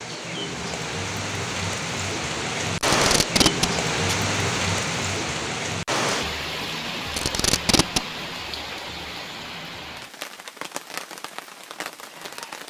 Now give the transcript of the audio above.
(no speech)